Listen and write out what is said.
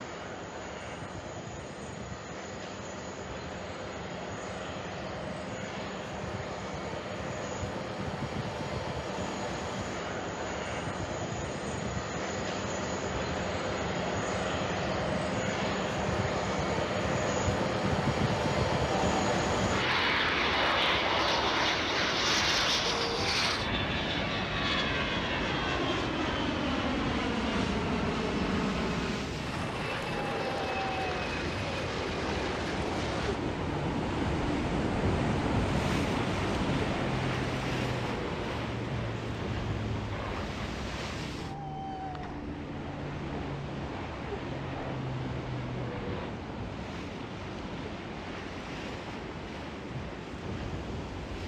(no speech)